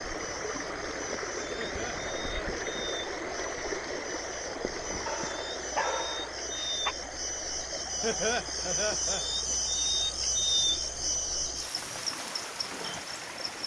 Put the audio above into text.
(no speech)